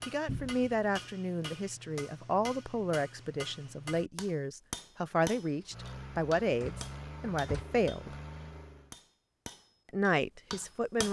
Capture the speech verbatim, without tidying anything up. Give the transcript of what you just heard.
He got from me that afternoon the history of all the polar expeditions of late years, how far they reached, by what aids, and why they failed. At night, his footman